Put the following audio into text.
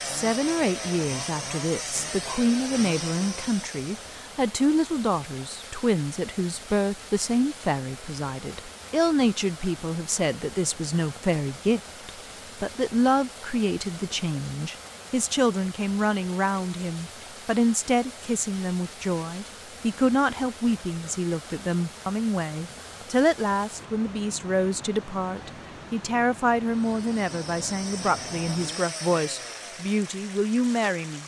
7 or 8 years after this, the queen of a neighbouring country had 2 little daughters, twins, at whose birth the same fairy presided. Ill-natured people have said that this was no fairy gift, but that love created the change. His children came running round him, but instead of kissing them with joy, he could not help weeping as he looked at them, coming way, till at last, when the beast rose to depart, he terrified her more than ever by saying abruptly in his gruff voice, "Beauty, will you marry me?"